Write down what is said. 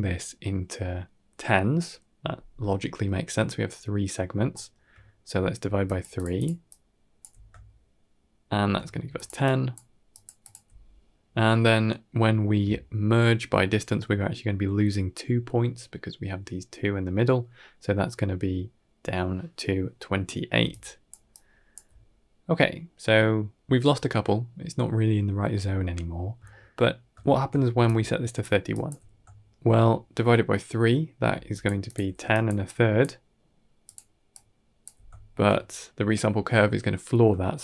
this into tens. That logically makes sense. We have 3 segments. So let's divide by 3. And that's going to give us 10. And then when we merge by distance, we're actually going to be losing 2 points because we have these 2 in the middle. So that's going to be down to 28. Okay, so we've lost a couple. It's not really in the right zone anymore. But what happens when we set this to 31? Well, divided by 3, that is going to be 10 1/3. But the resample curve is going to floor that.